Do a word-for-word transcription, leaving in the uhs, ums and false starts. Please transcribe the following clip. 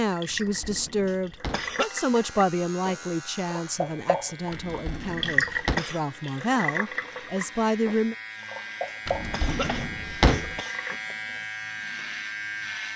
Now she was disturbed, not so much by the unlikely chance of an accidental encounter with Ralph Marvell, as by the rem-